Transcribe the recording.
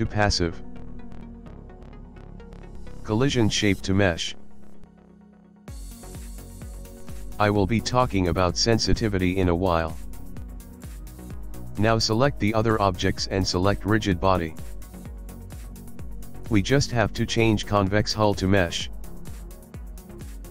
Passive. Collision shape to mesh. I will be talking about sensitivity in a while. Now select the other objects and select rigid body. We just have to change convex hull to mesh.